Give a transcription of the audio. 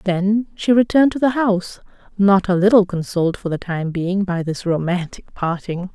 Then she returned to the house, not a little consoled for the time being by this romantic parting.